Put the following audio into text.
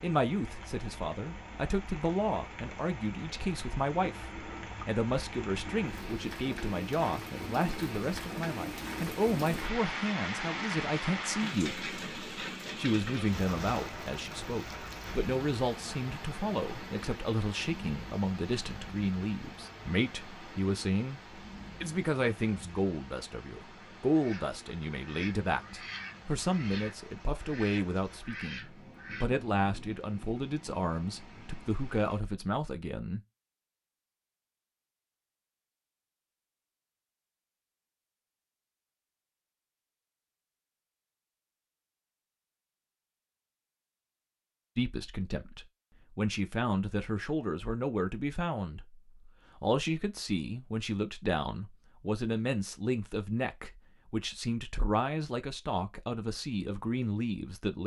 "In my youth," said his father, "I took to the law and argued each case with my wife, and the muscular strength which it gave to my jaw has lasted the rest of my life. And oh, my poor hands, how is it I can't see you?" She was moving them about as she spoke, but no results seemed to follow, except a little shaking among the distant green leaves. "Mate," he was saying, "it's because I think's gold dust of you. Gold dust, and you may lay to that." For some minutes it puffed away without speaking, but at last it unfolded its arms, took the hookah out of its mouth again, deepest contempt, when she found that her shoulders were nowhere to be found. All she could see, when she looked down, was an immense length of neck, which seemed to rise like a stalk out of a sea of green leaves that